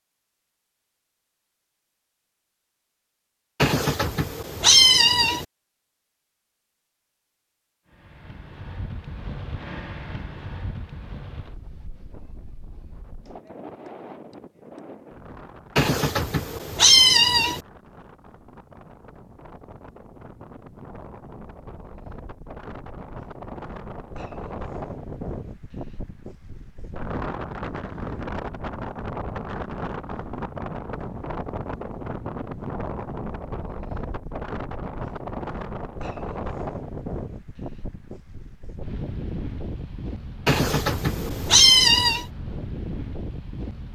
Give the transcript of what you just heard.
(no speech)